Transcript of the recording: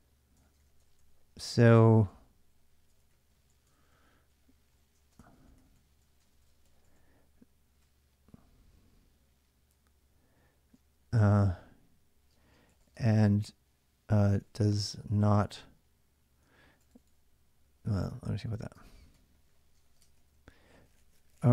So does not, well, let me see about that.